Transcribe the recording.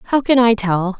How can I tell?